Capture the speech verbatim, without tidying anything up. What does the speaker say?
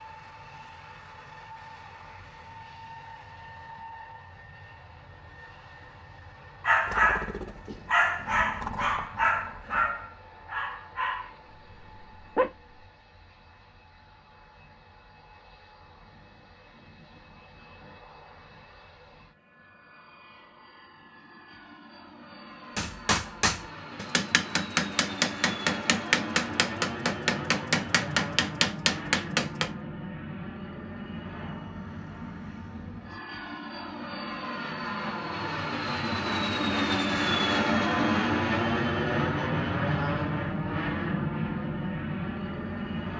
(no speech)